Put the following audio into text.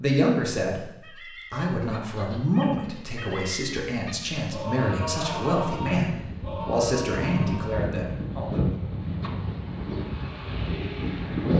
The younger said, "I would not for a moment take away Sister Anne's chance of marrying such a wealthy man," while Sister Anne declared that,